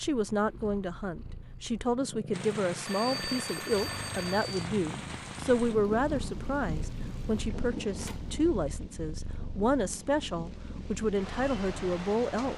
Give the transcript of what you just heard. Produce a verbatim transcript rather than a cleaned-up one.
She was not going to hunt. She told us we could give her a small piece of ilk, and that would do. So we were rather surprised when she purchased two licenses, one a special, which would entitle her to a bull elk.